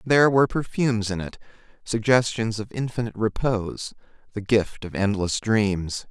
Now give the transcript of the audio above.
There were perfumes in it, suggestions of infinite repose, the gift of endless dreams.